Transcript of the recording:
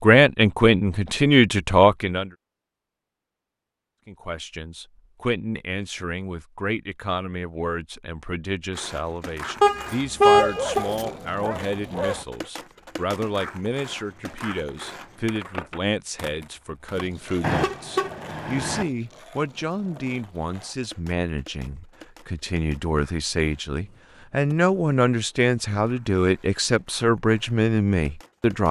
Grant and Quentin continued to talk and asking questions, Quentin answering with great economy of words and prodigious salivation. These fired small, arrow-headed missiles, rather like miniature torpedoes, fitted with lance heads for cutting through nets. "You see, what John Dean wants is managing," continued Dorothy sagely, "and no one understands how to do it except Sir Bridgman and me, the driver.